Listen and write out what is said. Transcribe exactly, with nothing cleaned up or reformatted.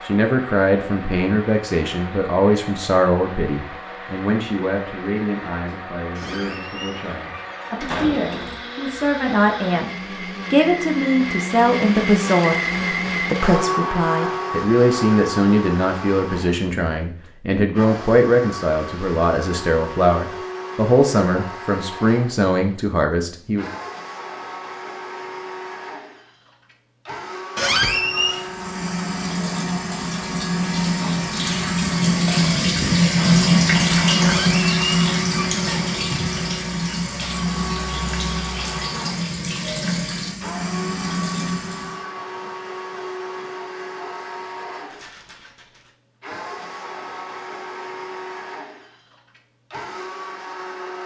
She never cried from pain or vexation, but always from sorrow or pity. And when she wept, her radiant eyes applied an irresistible charm. Appear, whose servant I am. Give it to me to sell in the bazaar, the prince replied. It really seemed that Sonia did not feel her position trying, and had grown quite reconciled to her lot as a sterile flower. The whole summer, from spring sowing to harvest, he was...